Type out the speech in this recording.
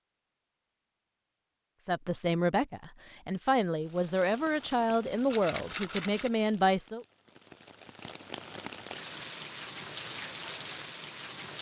Except the same Rebecca. And finally, was there ever a child in the world who could make a man buy so...